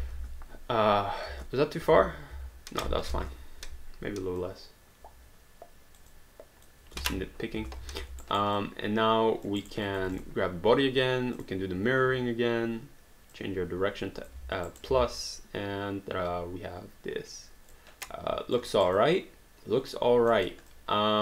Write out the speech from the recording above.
Was that too far? No, that was fine. Maybe a little less. Just nitpicking. And now we can grab the body again. We can do the mirroring again. Change our direction to plus, and we have this. Looks all right. Looks all right.